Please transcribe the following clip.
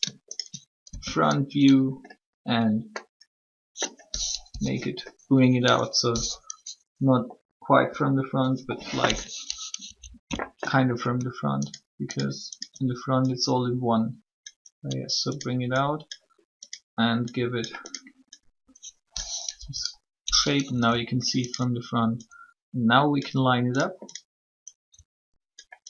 front view and bring it out, so not quite from the front, but like kind of from the front, because in the front it's all in one layer. So bring it out and give it this shape. Now you can see from the front. Now we can line it up